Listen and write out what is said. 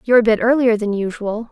You're a bit earlier than usual.